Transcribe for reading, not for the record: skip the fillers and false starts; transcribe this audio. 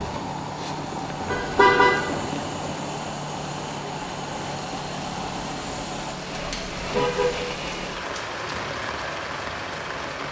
(no speech)